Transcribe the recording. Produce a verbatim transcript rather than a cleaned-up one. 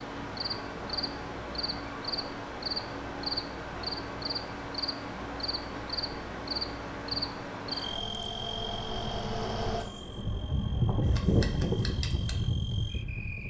(no speech)